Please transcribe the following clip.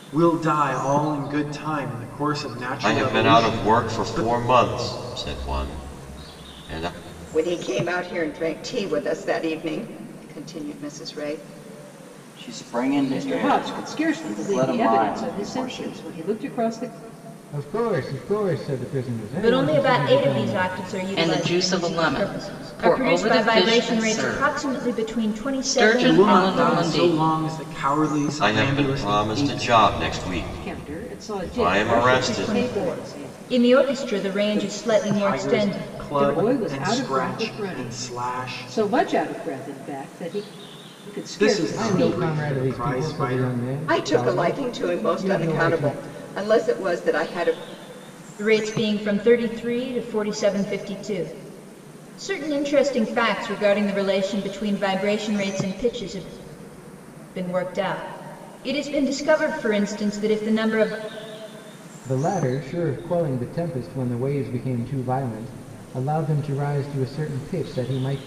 We'll die all in good time in the course of natural evolution. I have been out of work for 4 months, said one. And when he came out here and drank tea with us that evening, continued Mrs. Ray. She sprang into Mr. Hodge could scarcely believe the evidence of his senses when he looked across the... Of course, said the prisoners. But only about 8 of these actives are utilized and the juice of a lemon are produced by vibration rates approximately between 27 and 1,000. So long as the cowardly... I have been promised a job next week. If I am arrested... In the orchestra, the range is slightly more extended. The boy was out of breath with running. So much out of breath, in fact, that he could scarcely speak. I took a liking to him most unaccountable. Unless it was that I had a... The rates being from 33 to 4752. Certain interesting facts regarding the relation between vibration rates and pitches have been worked out. It has been discovered, for instance, that if the number of... The latter, sure of quelling the tempest when the waves became too violent, allowed them to rise to a certain pitch that he might